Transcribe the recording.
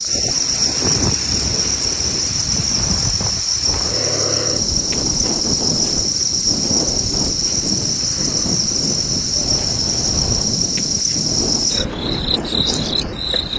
(no speech)